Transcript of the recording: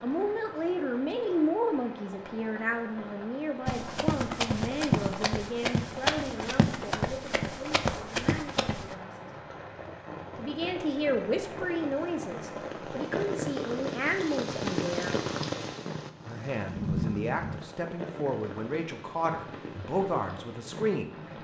A moment later, many more monkeys appeared out of the nearby clumps of mangroves and began crowding around him with explosive magnifying glasses. He began to hear whispery noises, but he couldn't see any animals in the air. Her hand was in the act of stepping forward when Rachel caught her in both arms with a scream.